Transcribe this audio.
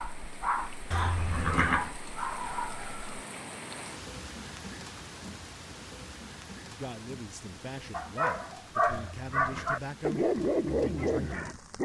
Guy Livingston fashion love between Cavendish Tobacco and